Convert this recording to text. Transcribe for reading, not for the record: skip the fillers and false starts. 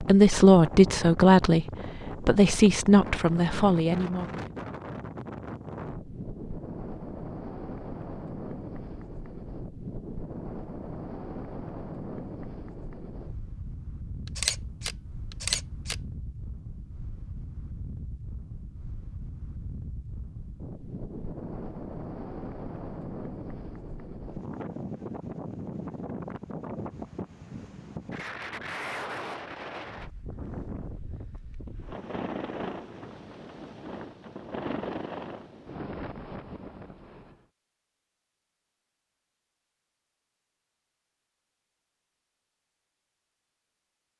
And this lord did so gladly, but they ceased not from their folly any more.